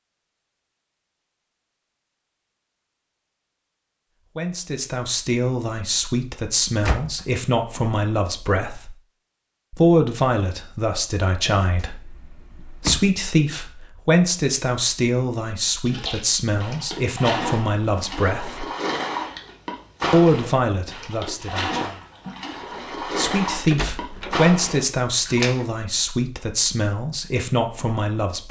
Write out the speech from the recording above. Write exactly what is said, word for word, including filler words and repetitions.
Whence didst thou steal thy sweet that smells, if not from my love's breath? Forward, violet, thus did I chide. Sweet thief, whence didst thou steal thy sweet that smells, if not from my love's breath? Forward, violet, thus did I chide. Sweet thief, whence didst thou steal thy sweet that smells, if not from my love's breath?